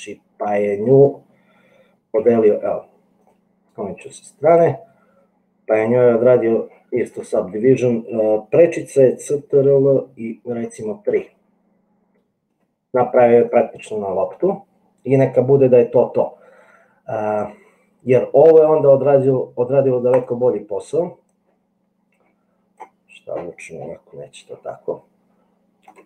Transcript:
nju podelio, evo, sklonit ću sa strane, pa je njoj odradio isto subdivision, prečica je CTRL i recimo 3. Napravio je praktično na loptu i neka bude da je to. Jer ovo je onda odradilo daleko bolji posao. Šta vučemo, ako neće to tako.